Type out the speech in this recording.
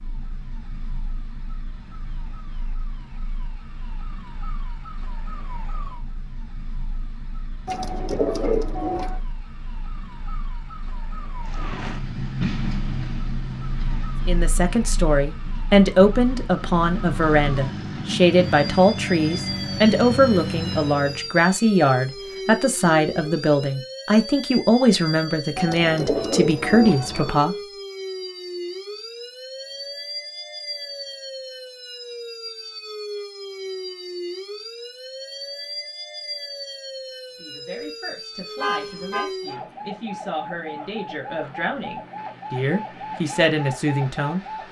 In the second story, and opened upon a veranda, shaded by tall trees and overlooking a large grassy yard at the side of the building. I think you always remember the command to be courteous, Papa. Be the very first to fly to the rescue if you saw her in danger of drowning. Dear, he said in a soothing tone,